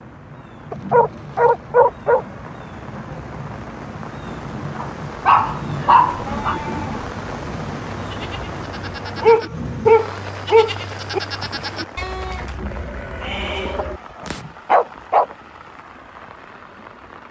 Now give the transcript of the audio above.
(no speech)